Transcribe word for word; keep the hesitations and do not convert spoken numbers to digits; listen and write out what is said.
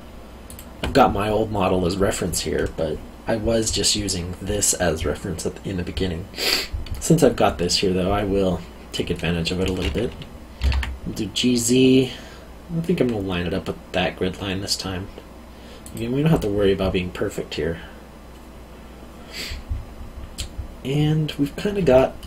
I've got my old model as reference here, but I was just using this as reference at the, in the beginning. Since I've got this here, though, I will take advantage of it a little bit. We'll do G Z. I think I'm going to line it up with that grid line this time. Again, we don't have to worry about being perfect here. And we've kind of got